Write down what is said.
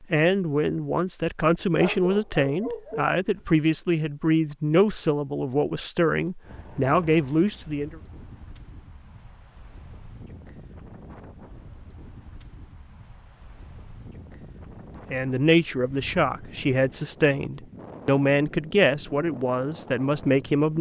And when once that consummation was attained, I, that previously had breathed no syllable of what was stirring, now gave loose to the and the nature of the shock she had sustained. No man could guess what it was that must make him